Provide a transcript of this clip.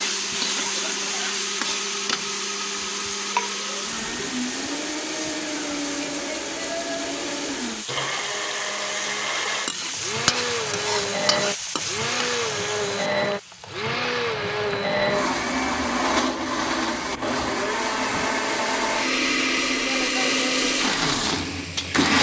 (no speech)